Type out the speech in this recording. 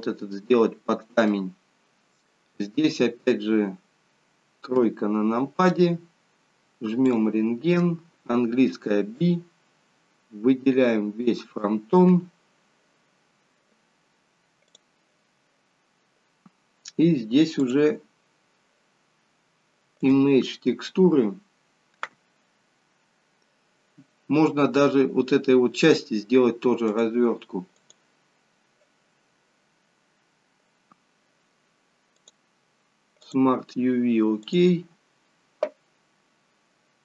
этот сделать под камень. Здесь опять же кройка на нампаде. Жмем рентген. Английская B. Выделяем весь фронтон. И здесь уже image текстуры. Можно даже вот этой вот части сделать тоже развертку. Smart UV OK.